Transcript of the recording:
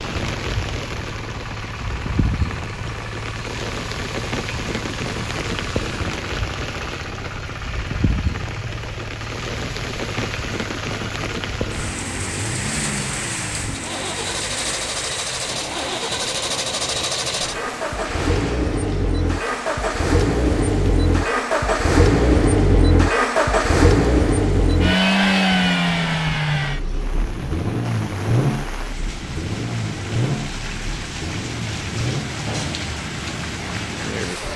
(no speech)